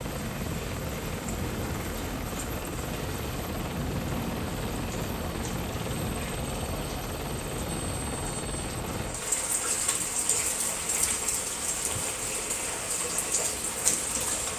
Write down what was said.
(no speech)